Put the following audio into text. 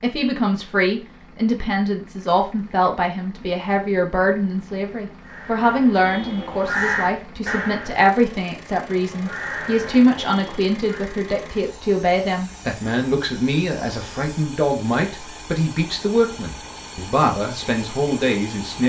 If he becomes free, independence is often felt by him to be a heavier burden than slavery, for having learned in the course of his life to submit to everything except reason, he is too much unacquainted with her dictates to obey them. That man looks at me as a frightened dog might, but he beats the workman. His barber spends whole days in snaring